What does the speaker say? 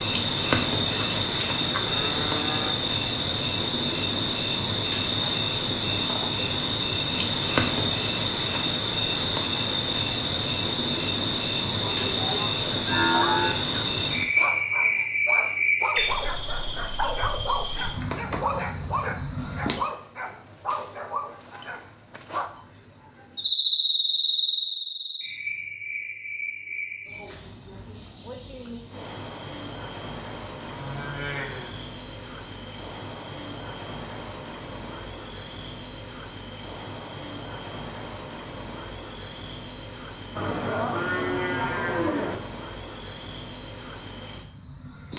(no speech)